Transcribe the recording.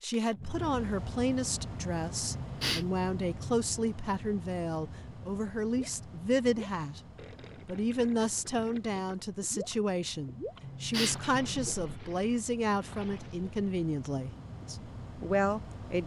She had put on her plainest dress and wound a closely patterned veil over her least vivid hat. But even thus toned down to the situation, she was conscious of blazing out from it inconveniently. Well, it